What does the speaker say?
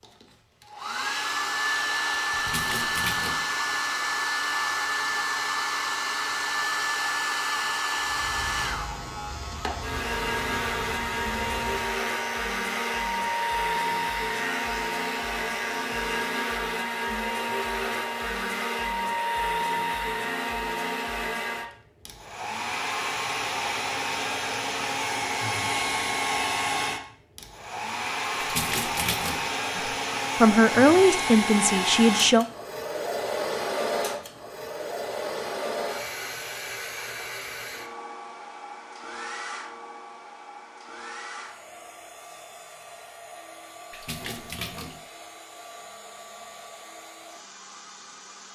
From her earliest infancy, she had shown